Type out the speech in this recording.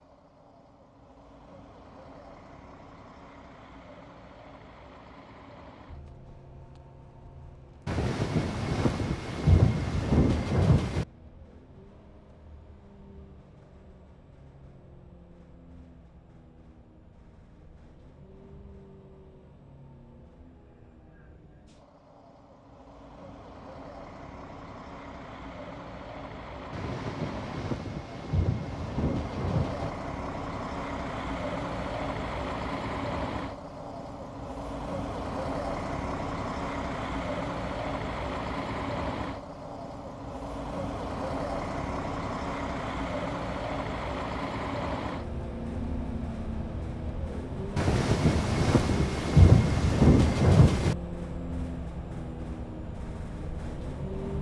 (no speech)